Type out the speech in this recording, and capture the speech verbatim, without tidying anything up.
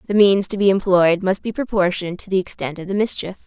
The means to be employed must be proportioned to the extent of the mischief.